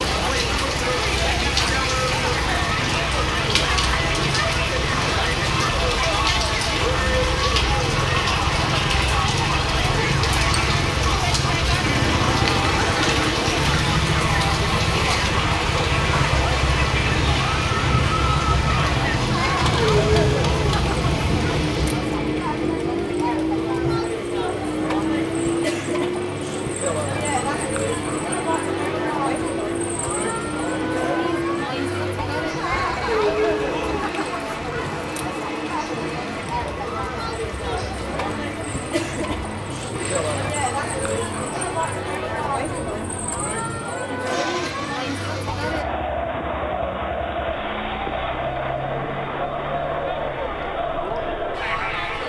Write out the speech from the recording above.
(no speech)